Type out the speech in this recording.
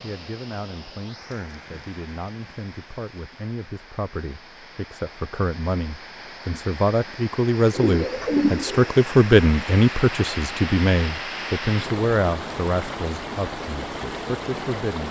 He had given out in plain terms that he did not intend to part with any of his property, except for current money, and Servadac, equally resolute, had strictly forbidden any purchases to be made. Hoping to wear out the rascal's obstinacy, strictly forbidden